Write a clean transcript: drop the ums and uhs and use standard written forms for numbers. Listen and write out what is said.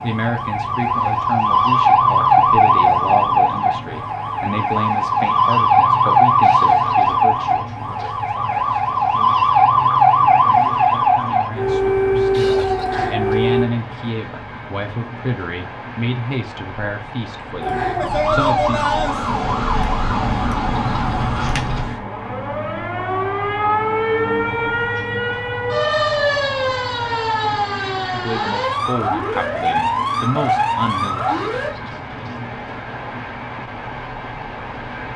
The Americans frequently term what we should call cupidity a laudable industry, and they blame this faint-heartedness what we consider to be the virtue. And Rhiannon and Kieva, wife of Pryderi, made haste to prepare a feast for them. Some of these the most calculating, the most unmilitary.